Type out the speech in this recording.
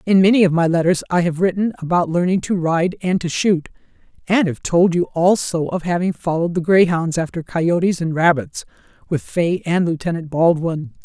In many of my letters, I have written about learning to ride and to shoot, and have told you also of having followed the greyhounds after coyotes and rabbits with Fay and Lieutenant Baldwin.